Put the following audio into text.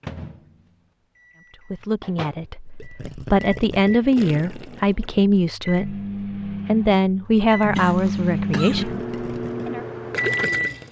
with looking at it, but at the end of a year, I became used to it, and then we have our hours of recreation.